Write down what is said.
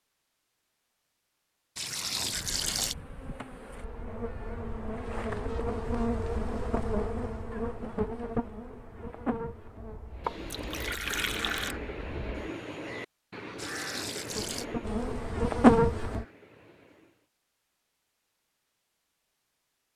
(no speech)